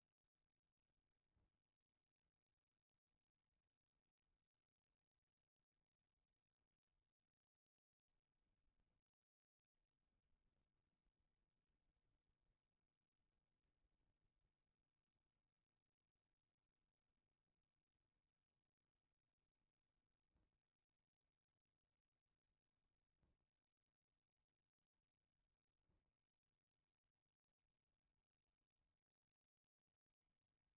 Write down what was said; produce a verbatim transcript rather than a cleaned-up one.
(no speech)